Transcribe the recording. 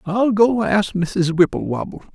I'll go ask Mrs. Wibblewobble.